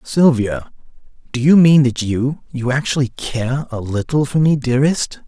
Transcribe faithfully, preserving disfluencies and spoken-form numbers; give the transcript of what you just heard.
Sylvia, do you mean that you, you actually care a little for me, dearest?